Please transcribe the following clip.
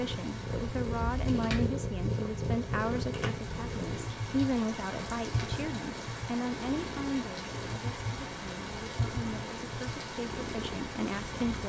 fishing, but with a rod and line in his hand he would spend hours of perfect happiness, even without a bite to cheer him, and on any fine day the adepts of the cave would tell him that it was a perfect day for fishing and ask him for